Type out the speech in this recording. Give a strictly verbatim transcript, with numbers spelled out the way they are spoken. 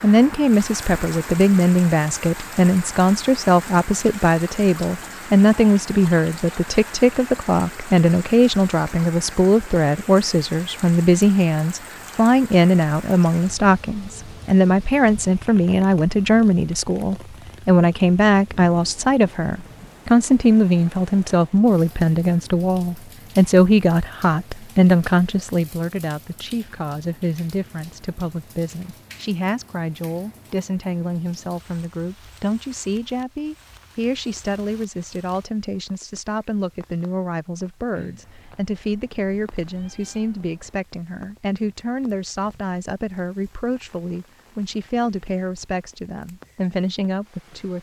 And then came Missus Pepper with the big mending basket, and ensconced herself opposite by the table, and nothing was to be heard but the tick-tick of the clock and an occasional dropping of a spool of thread or scissors from the busy hands flying in and out among the stockings. And then my parents sent for me, and I went to Germany to school. And when I came back, I lost sight of her. Konstantin Levin felt himself morally pinned against a wall, and so he got hot, and unconsciously blurted out the chief cause of his indifference to public business. "She has," cried Joel, disentangling himself from the group. "Don't you see, Jappy?" Here she steadily resisted all temptations to stop and look at the new arrivals of birds, and to feed the carrier pigeons who seemed to be expecting her, and who turned their soft eyes up at her reproachfully when she failed to pay her respects to them, and finishing up with two or